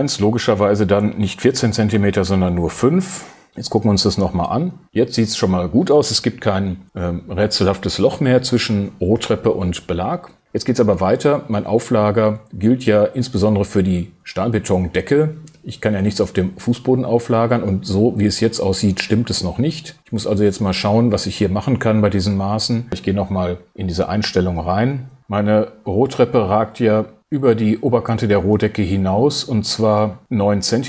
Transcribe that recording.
Logischerweise dann nicht 14 cm, sondern nur 5. Jetzt gucken wir uns das nochmal an. Jetzt sieht es schon mal gut aus. Es gibt kein rätselhaftes Loch mehr zwischen Rohtreppe und Belag. Jetzt geht es aber weiter. Mein Auflager gilt ja insbesondere für die Stahlbetondecke. Ich kann ja nichts auf dem Fußboden auflagern und so wie es jetzt aussieht, stimmt es noch nicht. Ich muss also jetzt mal schauen, was ich hier machen kann bei diesen Maßen. Ich gehe nochmal in diese Einstellung rein. Meine Rohtreppe ragt ja über die Oberkante der Rohdecke hinaus und zwar 9 cm.